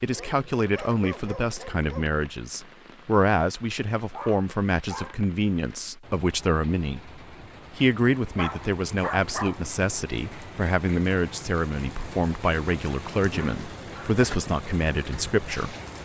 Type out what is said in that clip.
it is calculated only for the best kind of marriages, whereas we should have a form for matches of convenience, of which there are many. He agreed with me that there was no absolute necessity for having the marriage ceremony performed by a regular clergyman, for this was not commanded in Scripture.